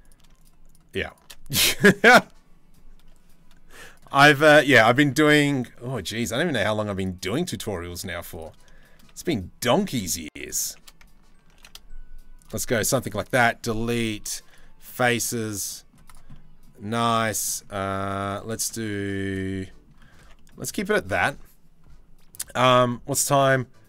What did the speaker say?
Yeah. I've been doing, oh geez, I don't even know how long I've been doing tutorials now for. It's been donkey's years. Let's go something like that. Delete faces. Nice. Let's keep it at that. What's time?